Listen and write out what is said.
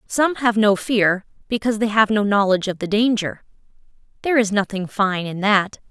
Some have no fear because they have no knowledge of the danger. There is nothing fine in that.